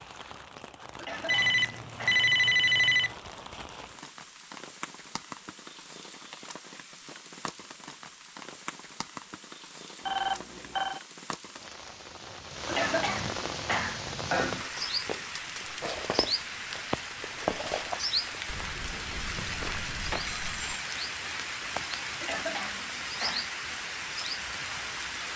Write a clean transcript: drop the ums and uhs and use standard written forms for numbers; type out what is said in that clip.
(no speech)